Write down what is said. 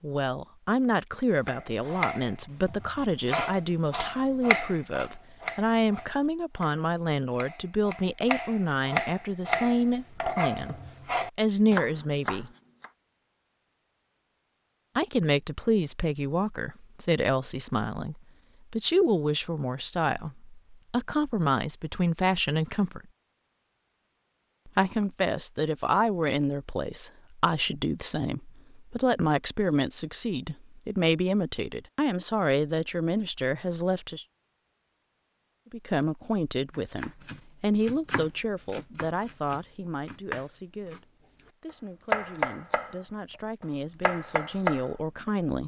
Well, I'm not clear about the allotments, but the cottages I do most highly approve of, and I am coming upon my landlord to build me 8 or 9 after the same plan, as near as may be." "I can make to please Peggy Walker," said Elsie, smiling, "but you will wish for more style, a compromise between fashion and comfort." "I confess that if I were in their place I should do the same. But let my experiment succeed, it may be imitated. I am sorry that your minister has left his to become acquainted with him, and he looked so cheerful that I thought he might do Elsie good. This new clergyman does not strike me as being so genial or kindly.